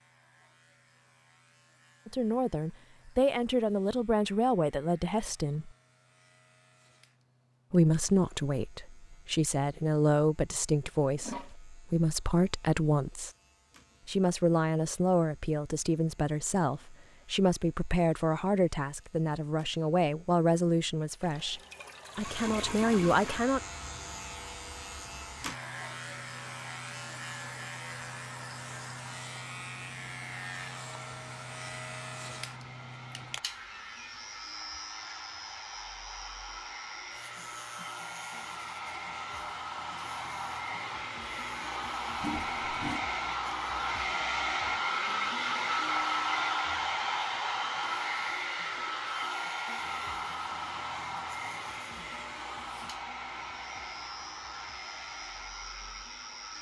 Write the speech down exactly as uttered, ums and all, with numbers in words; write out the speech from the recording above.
To Northern, they entered on the Little Branch Railway that led to Heston. "We must not wait," she said in a low but distinct voice. "We must part at once." She must rely on a slower appeal to Stephen's better self. She must be prepared for a harder task than that of rushing away while resolution was fresh. "I cannot marry you. I cannot—"